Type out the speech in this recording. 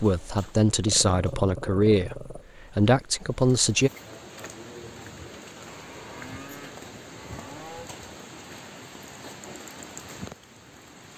Hepworth had then to decide upon a career, and acting upon the suggestion